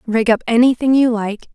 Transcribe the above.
Rig up anything you like